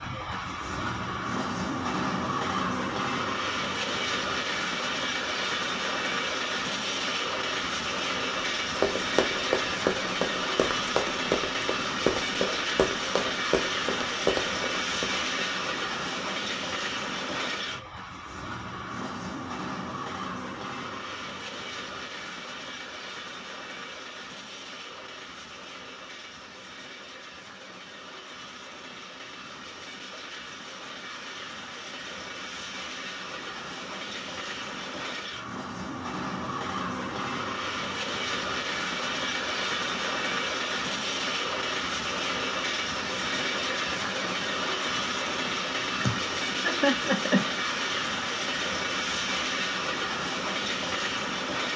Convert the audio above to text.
(no speech)